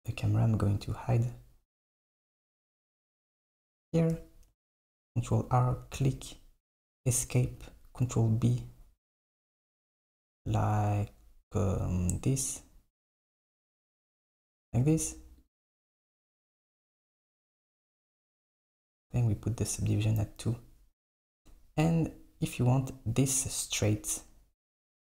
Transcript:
the camera, I'm going to hide here. Control R, click, escape, Control B, like this, like this. Then we put the subdivision at 2. And if you want this straight